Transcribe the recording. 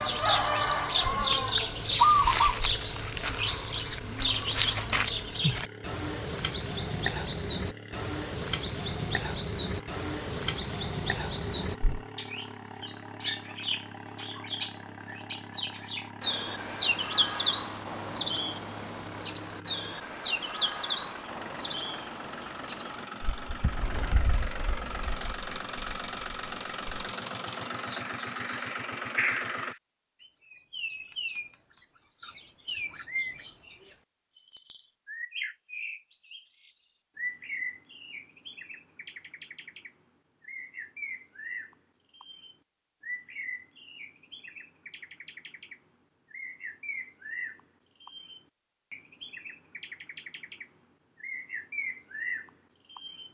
(no speech)